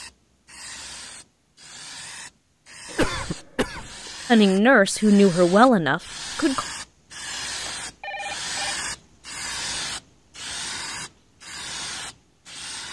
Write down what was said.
A cunning nurse who knew her well enough could